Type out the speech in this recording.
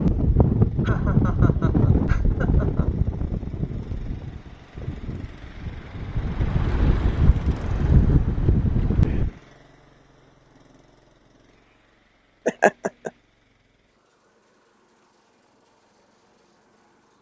(no speech)